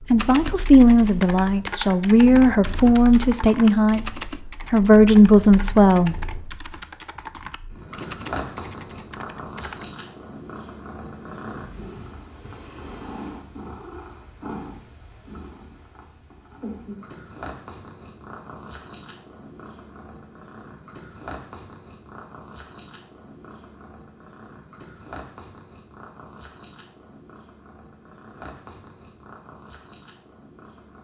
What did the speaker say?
And vital feelings of delight shall rear her form to stately height, her virgin bosom swell.